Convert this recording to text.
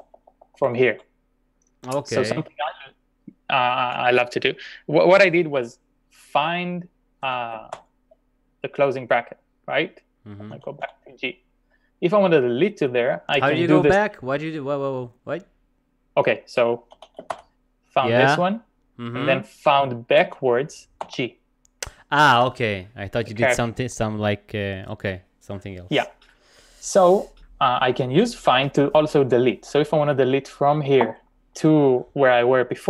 from here. Okay. So something I love to do. What I did was find the closing bracket, right? I go back to G. If I want to delete to there, I can do this. How do you go back? What do you do? Whoa. What? Okay, so found this one, and then found backwards G. Ah, okay. I thought you did something else. Yeah. So I can use find to also delete. So if I want to delete from here to where I were before,